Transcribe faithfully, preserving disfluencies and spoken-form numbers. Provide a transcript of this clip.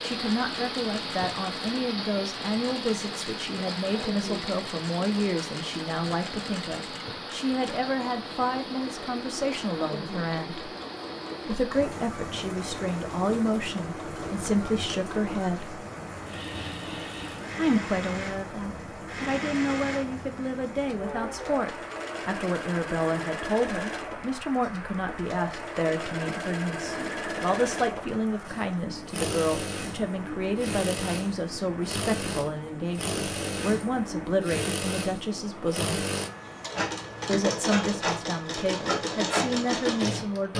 She could not recollect that on any of those annual visits which she had made to Mistletoe for more years than she now liked to think of, she had ever had five minutes' conversation alone with her aunt. With a great effort she restrained all emotion, and simply shook her head. "I am quite aware of that, but I didn't know whether you could live a day without sport." After what Arabella had told her, Mister Morton could not be asked there to meet her niece, and all the slight feeling of kindness to the girl which had been created by the tidings of so respectable an engagement were at once obliterated from the Duchess's bosom. Those at some distance down the table had seen that her niece and Lord